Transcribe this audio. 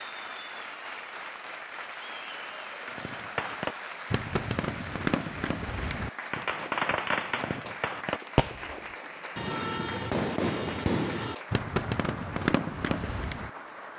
(no speech)